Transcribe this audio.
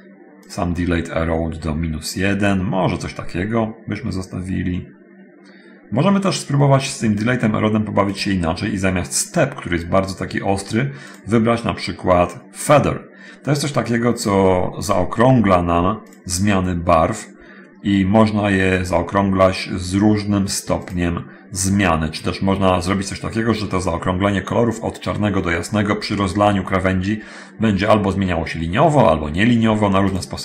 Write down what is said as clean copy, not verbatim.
Some delayed road do -1, może coś takiego byśmy zostawili. Możemy też spróbować z tym delayed roadem pobawić się inaczej i zamiast step, który jest bardzo taki ostry, wybrać na przykład feather. To jest coś takiego, co zaokrągla nam zmiany barw i można je zaokrąglać z różnym stopniem zmiany. Czy też można zrobić coś takiego, że to zaokrąglenie kolorów od czarnego do jasnego przy rozlaniu krawędzi będzie albo zmieniało się liniowo, albo nieliniowo na różne sposoby.